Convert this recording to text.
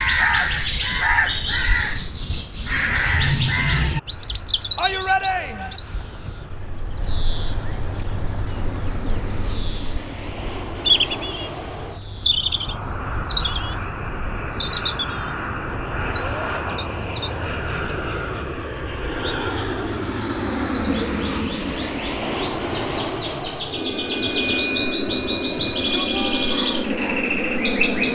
Are you ready?